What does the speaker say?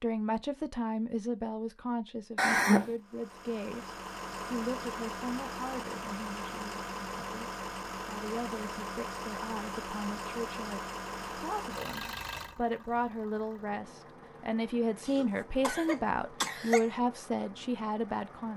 During much of the time Isabel was conscious of Mr. Goodwood's gaze, he looked at her somewhat harder than he usually looked, while the others had fixed their eyes upon his churchyard providence. But it brought her little rest, and if you had seen her pacing about, you would have said she had a bad conscience.